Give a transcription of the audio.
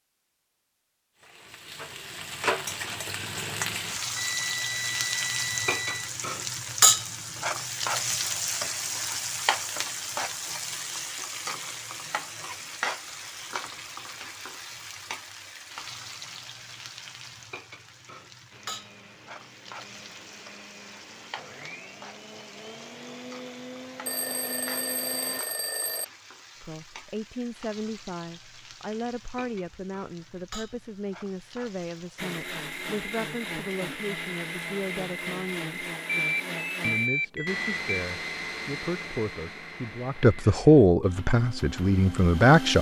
April 1875, I led a party up the mountain for the purpose of making a survey of the cemetery, with reference to the location of the geodetic monument. In the midst of his despair, he approached Porthos, who blocked up the whole of the passage leading from the back shop